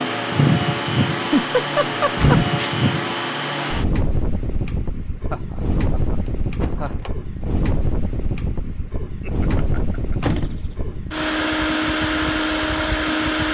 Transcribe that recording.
(no speech)